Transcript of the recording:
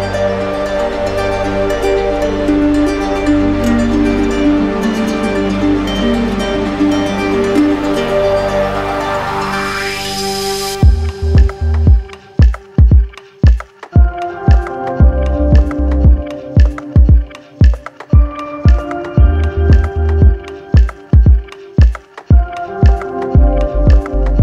(no speech)